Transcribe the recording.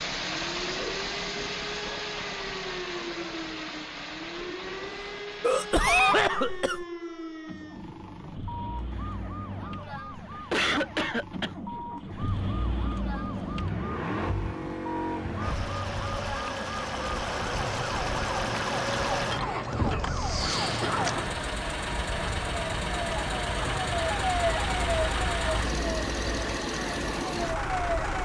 (no speech)